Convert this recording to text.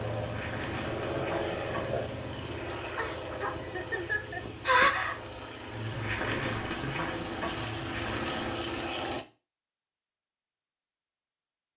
(no speech)